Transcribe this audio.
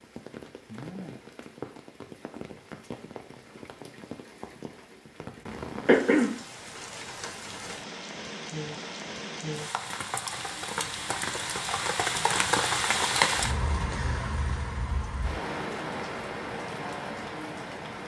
(no speech)